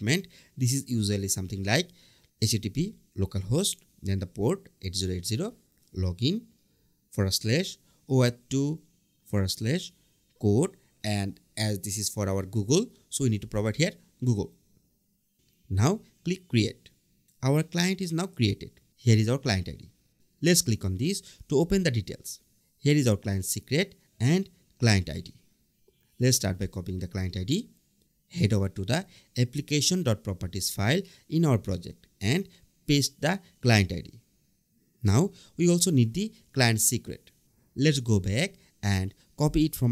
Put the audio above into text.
meant this is usually something like HTTP localhost, then the port 8080, login /OAuth2 /code, and as this is for our Google, so we need to provide here Google. Now click create. Our client is now created. Here is our client ID. Let's click on this to open the details. Here is our client secret and client ID. Let's start by copying the client ID. Head over to the application.properties file in our project and paste the client ID. Now we also need the client secret. Let's go back and copy it from